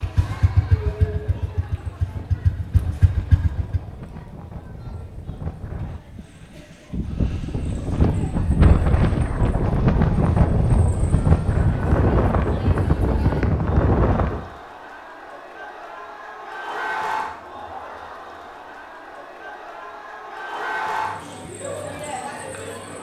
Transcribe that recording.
(no speech)